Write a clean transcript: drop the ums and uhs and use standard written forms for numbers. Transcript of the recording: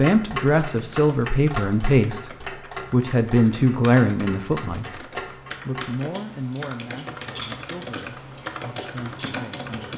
vamped dress of silver paper and paste, which had been too glaring in the footlights, looked more and more magical and silvery as it danced away under